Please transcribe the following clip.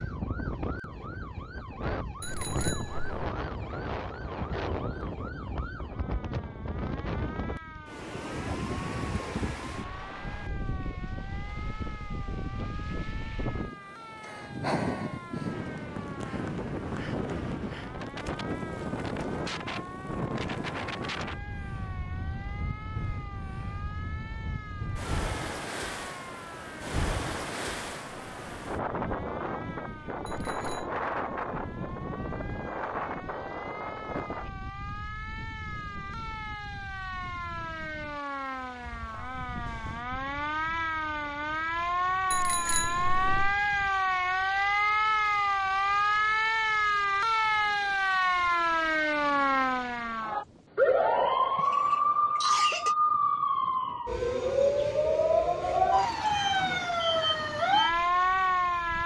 (no speech)